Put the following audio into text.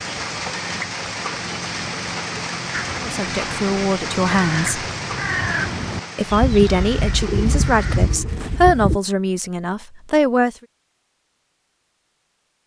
Subject for award at your hands. If I read any Itchy Beans as Radcliffe's, her novels are amusing enough, they are worth